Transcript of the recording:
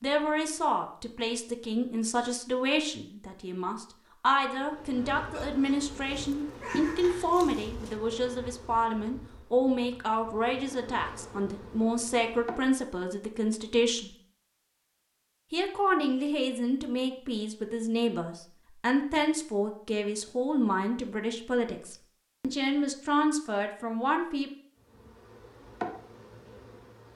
They were resolved to place the king in such a situation that he must either conduct the administration in conformity with the wishes of his parliament or make outrageous attacks on the most sacred principles of the constitution. He accordingly hastened to make peace with his neighbours, and thenceforth gave his whole mind to British politics. Attention was transferred from one people